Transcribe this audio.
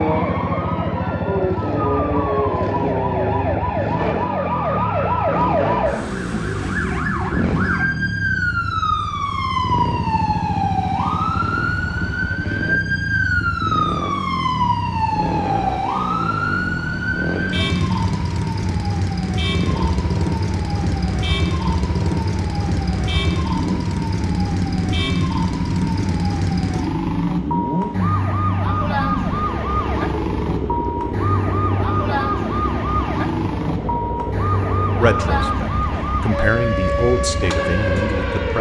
Retrospect, comparing the old state of England with the present.